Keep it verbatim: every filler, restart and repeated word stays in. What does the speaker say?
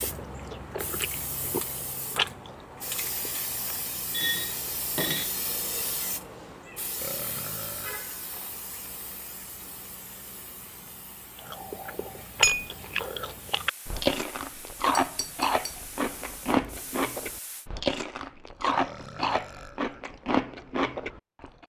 (no speech)